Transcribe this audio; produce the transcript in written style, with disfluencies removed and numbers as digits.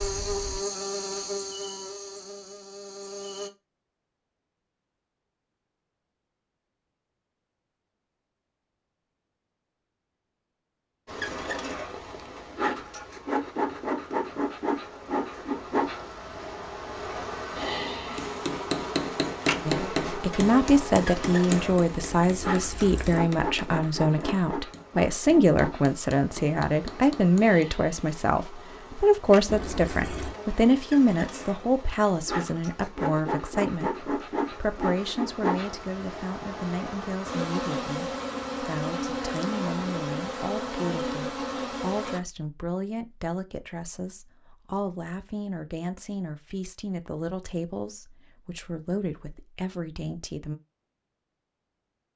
It cannot be said that he enjoyed the size of his feet very much on his own account. "By a singular coincidence," he added, "I've been married twice myself. But of course that's different." Within a few minutes the whole palace was in an uproar of excitement. Preparations were made to go to the Fountain of the Nightingales immediately. Crowds of tiny men and women, all beautiful, all dressed in brilliant, delicate dresses, all laughing or dancing or feasting at the little tables, which were loaded with every dainty